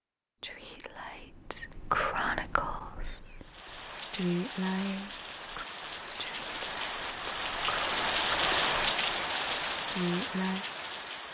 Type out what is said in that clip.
Streetlight Chronicles. Streetlight Chronicles.